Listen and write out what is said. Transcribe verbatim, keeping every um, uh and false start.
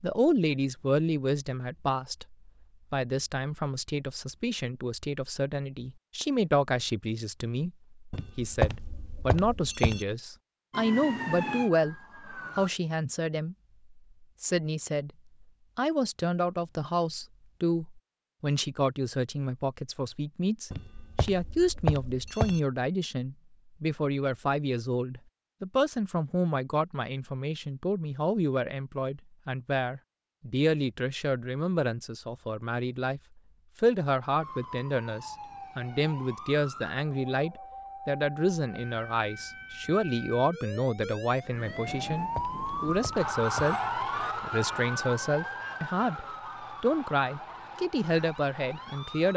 The old lady's worldly wisdom had passed, by this time, from a state of suspicion to a state of certainty. "She may talk as she pleases to me," he said, "but not to strangers." "I know but too well how she answered him," Sydney said. "I was turned out of the house, too, when she caught you searching my pockets for sweetmeats. She accused me of destroying your digestion before you were five years old. The person from whom I got my information told me how you were employed and where." Dearly treasured remembrances of her married life filled her heart with tenderness, and dimmed with tears the angry light that had risen in her eyes. "Surely you ought to know that a wife in my position, who respects herself, restrains herself." "My heart, don't cry." Kitty held up her head and cleared